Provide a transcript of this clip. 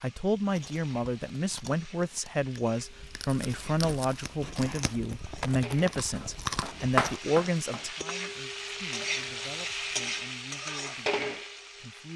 I told my dear mother that Miss Wentworth's head was, from a phrenological point of view, magnificent, and that the organs of time and tune were developed to an unusual degree.